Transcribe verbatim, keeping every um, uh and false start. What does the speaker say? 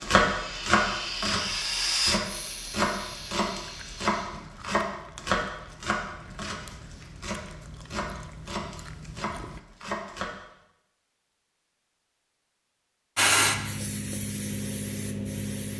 (no speech)